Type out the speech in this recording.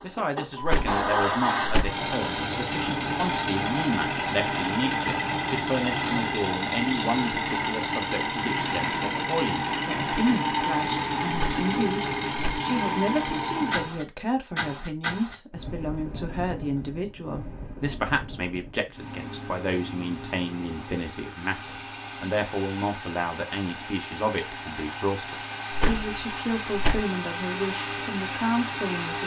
Besides, it is reckoned that there is not, as it were, a sufficient quantity of new matter left in nature to furnish and adorn any one particular subject to the extent of toiling. Her opinions clashed, and, indeed, she had never perceived that he had cared for her opinions as belonging to her the individual. This perhaps may be objected against by those who maintain the infinity of matter, and therefore will not allow that any species of it can be exhausted. Will the secure fulfillment of her wish from the calm stillness